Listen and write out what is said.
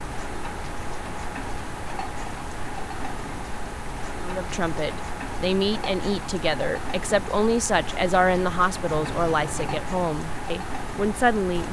Of trumpet. They meet and eat together, except only such as are in the hospitals or lie sick at home. When suddenly